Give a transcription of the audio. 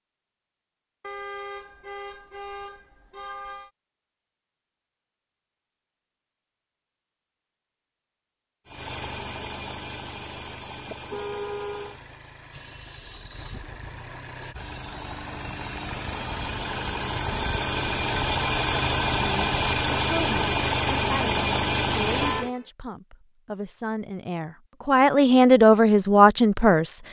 Pump of a son and heir. Quietly handed over his watch and purse